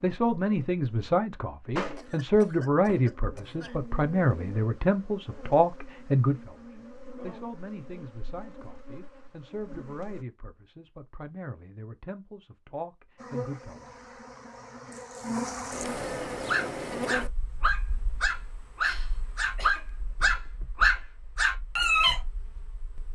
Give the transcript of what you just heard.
They sold many things besides coffee and served a variety of purposes, but primarily they were temples of talk and good fellowship. They sold many things besides coffee and served a variety of purposes, but primarily they were temples of talk and good fellowship.